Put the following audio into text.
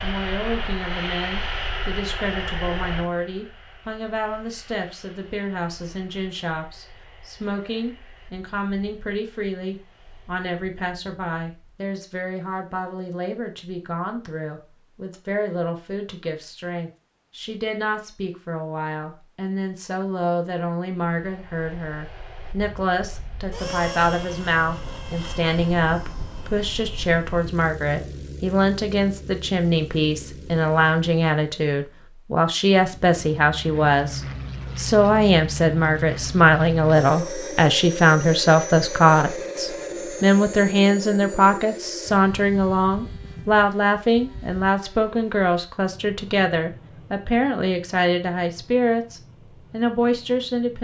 While looking at the men, the discreditable minority hung about on the steps of the beerhouses and gin shops, smoking and commenting pretty freely on every passer by. "There's very hard bodily labor to be gone through, with very little food to give strength." She did not speak for a while, and then so low that only Margaret heard her, Nicholas took the pipe out of his mouth, and standing up, pushed his chair towards Margaret. He leant against the chimney piece in a lounging attitude, while she asked Bessy how she was. "So I am," said Margaret, smiling a little, as she found herself thus caught. Men with their hands in their pockets sauntering along, loud laughing, and loud-spoken girls clustered together, apparently excited to high spirits, in a boisterous independence.